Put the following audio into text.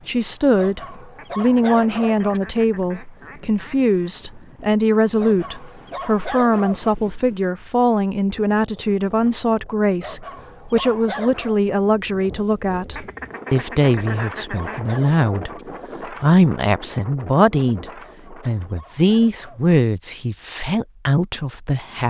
She stood, leaning one hand on the table, confused and irresolute, her firm and supple figure falling into an attitude of unsought grace, which it was literally a luxury to look at. If Davy had spoken aloud, "I'm absent-bodied," and with these words he fell out of the house.